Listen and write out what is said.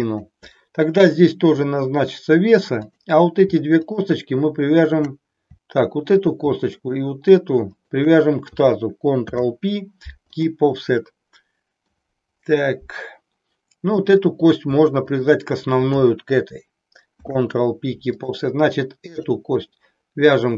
Тогда здесь тоже назначится веса. А вот эти две косточки мы привяжем. Так, вот эту косточку и вот эту привяжем к тазу. Ctrl-P, Keep Offset. Так. Ну вот эту кость можно привязать к основной, вот к этой. Ctrl-P, Keep Offset. Значит, эту кость вяжем